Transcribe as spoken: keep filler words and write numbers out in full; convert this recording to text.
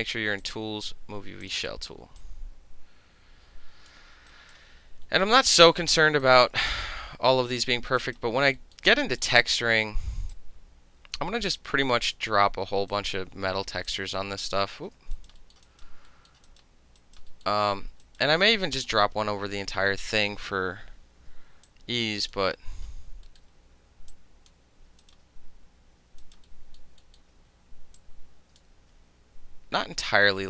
Make sure you're in Tools, move U V Shell Tool. And I'm not so concerned about all of these being perfect, but when I get into texturing, I'm going to just pretty much drop a whole bunch of metal textures on this stuff. Um, and I may even just drop one over the entire thing for ease, but not entirely